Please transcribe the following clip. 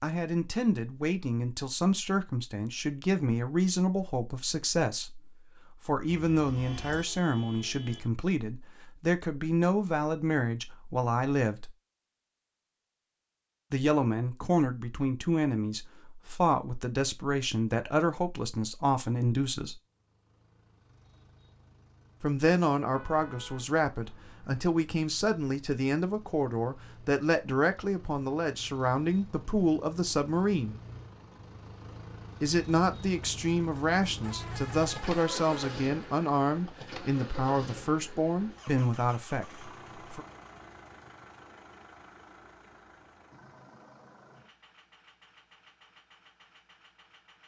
I had intended waiting until some circumstance should give me a reasonable hope of success; for even though the entire ceremony should be completed, there could be no valid marriage while I lived. The yellow men, cornered between two enemies, fought with the desperation that utter hopelessness often induces. From then on our progress was rapid, until we came suddenly to the end of a corridor that led directly upon the ledge surrounding the pool of the submarine. Is it not the extreme of rashness to thus put ourselves again unarmed in the power of the firstborn? Been without effect.